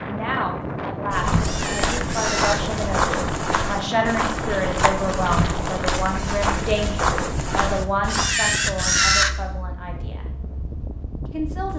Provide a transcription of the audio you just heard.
Now, at last, rebuked by the rush of an ocean, my shuddering spirit is overwhelmed by the one grim danger, by the one spectral and ever-prevalent idea. Concealed